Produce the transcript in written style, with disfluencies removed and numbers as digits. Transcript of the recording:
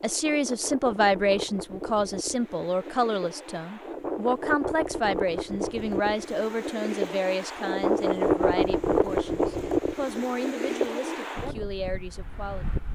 A series of simple vibrations will cause a simple or colorless tone, while complex vibrations, giving rise to overtones of various kinds and in a variety of proportions, cause more individualistic peculiarities of quality.